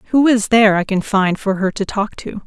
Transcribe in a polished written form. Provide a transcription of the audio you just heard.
Who is there I can find for her to talk to?